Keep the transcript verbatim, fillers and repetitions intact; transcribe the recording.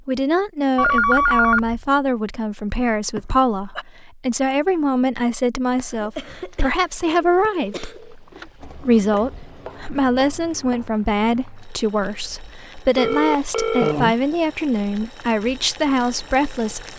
We did not know at what hour my father would come from Paris with Paula, and so every moment I said to myself, perhaps they have arrived. Result, my lessons went from bad to worse. But at last, at five in the afternoon, I reached the house breathless